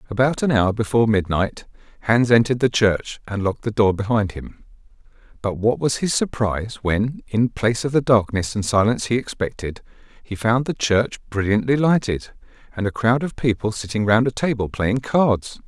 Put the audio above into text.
About an hour before midnight, Hans entered the church and locked the door behind him. But what was his surprise when, in place of the darkness and silence he expected, he found the church brilliantly lighted, and a crowd of people sitting round a table playing cards.